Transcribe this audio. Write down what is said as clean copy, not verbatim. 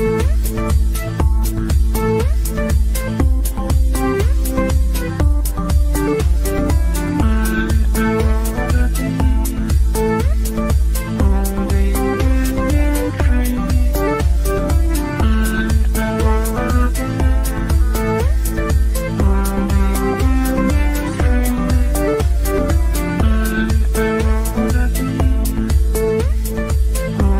(no speech)